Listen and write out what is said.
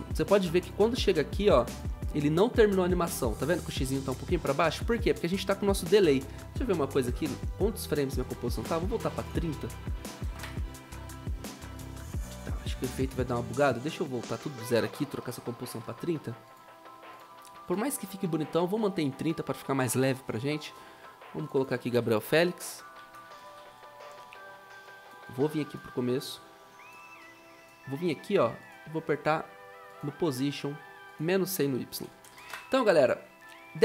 você pode ver que quando chega aqui, ó, ele não terminou a animação. Tá vendo que o xizinho tá um pouquinho pra baixo? Por quê? Porque a gente tá com o nosso delay. Deixa eu ver uma coisa aqui. Quantos frames minha composição tá? Vou voltar pra 30. Tá, acho que o efeito vai dar uma bugada. Deixa eu voltar tudo do zero aqui, trocar essa composição pra 30. Por mais que fique bonitão, vou manter em 30 para ficar mais leve pra gente. Vamos colocar aqui Gabriel Félix. Vou vir aqui pro começo. Vou vir aqui, ó. Vou apertar no Position, -100 no Y. Então, galera,